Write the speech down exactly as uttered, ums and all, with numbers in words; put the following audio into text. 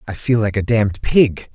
I feel like a damned pig.